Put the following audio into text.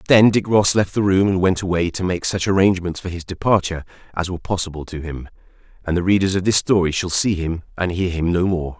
Then Dick Ross left the room and went away to make such arrangements for his departure as were possible to him, and the readers of this story shall see him and hear him no more.